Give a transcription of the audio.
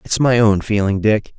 It's my own feeling, Dick.